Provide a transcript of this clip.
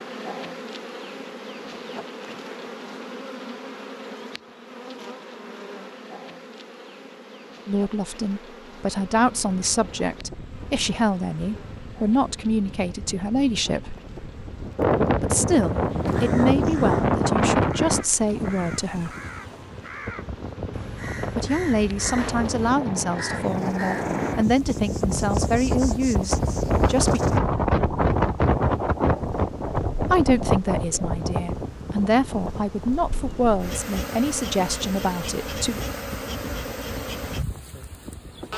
Lord Lufton, but her doubts on the subject, if she held any, were not communicated to her ladyship. But still, it may be well that you should just say a word to her. But young ladies sometimes allow themselves to fall in love, and then to think themselves very ill-used, just because... I don't think there is, my dear, and therefore I would not for worlds make any suggestion about it to...